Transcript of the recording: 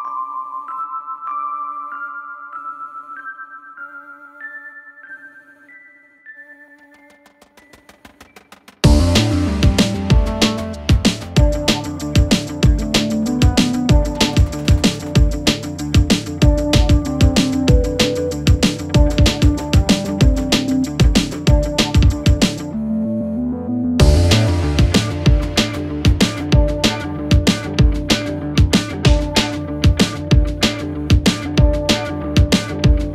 (no speech)